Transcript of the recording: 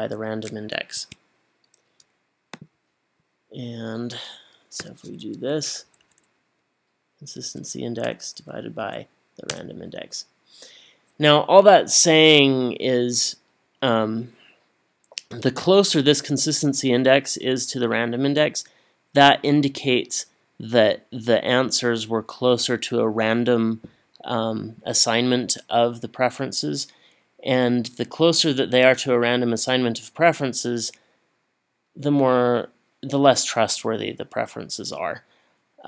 the random index. And so if we do this, consistency index divided by the random index. Now all that's saying is the closer this consistency index is to the random index, that indicates that the answers were closer to a random assignment of the preferences. And the closer that they are to a random assignment of preferences, the less trustworthy the preferences are.